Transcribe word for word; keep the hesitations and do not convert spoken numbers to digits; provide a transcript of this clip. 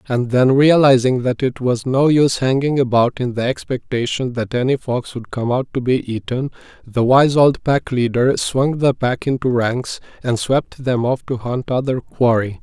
and then realizing that it was no use hanging about in the expectation that any fox would come out to be eaten, the wise old pack leader swung the pack into ranks and swept them off to hunt other quarry.